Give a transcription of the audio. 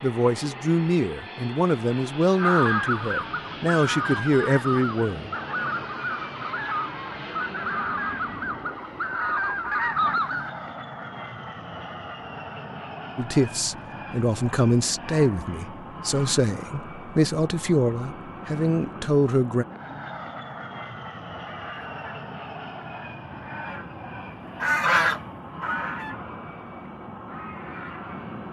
The voices drew near, and one of them was well known to her. Now she could hear every word. Tiffs, and often come and stay with me. So saying, Miss Altifiorla, having told her